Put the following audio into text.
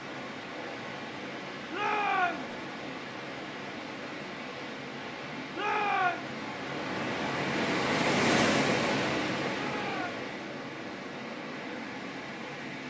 (no speech)